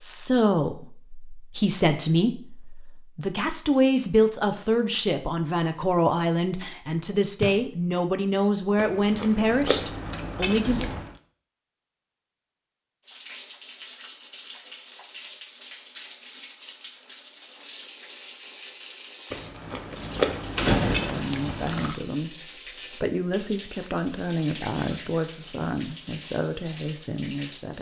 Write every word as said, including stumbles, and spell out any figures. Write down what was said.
"So," he said to me, "the castaways built a third ship on Vanikoro Island, and to this day, nobody knows where it went and perished? Only can..." But Ulysses kept on turning his eyes towards the sun, as though to hasten his setting.